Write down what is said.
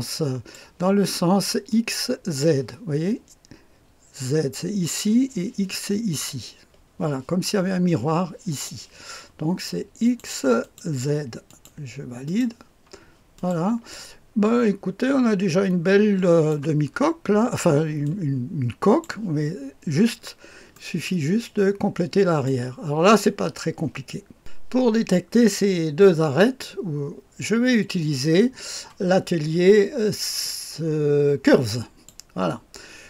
x, z. Vous voyez, z c'est ici et x c'est ici. Voilà, comme s'il y avait un miroir ici. Donc c'est x, z. Je valide. Voilà. Ben, écoutez, on a déjà une belle demi-coque là, enfin une coque, mais juste, il suffit juste de compléter l'arrière. Alors là, c'est pas très compliqué. Pour détecter ces deux arêtes, je vais utiliser l'atelier Curves. Voilà.